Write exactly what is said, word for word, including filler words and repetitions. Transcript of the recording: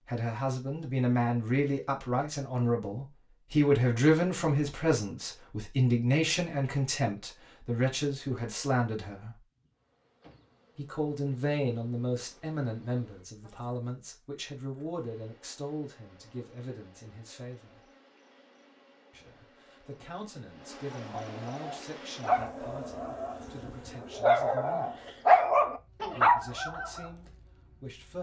Had her husband been a man really upright and honourable, he would have driven from his presence with indignation and contempt the wretches who had slandered her. He called in vain on the most eminent members of the parliaments which had rewarded and extolled him to give evidence in his favour. The countenance given by a large section of that party to the pretensions of monarch. The opposition, it seemed, wished first